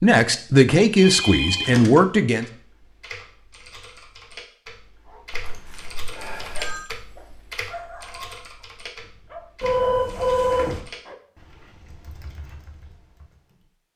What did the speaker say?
Next, the cake is squeezed and worked against.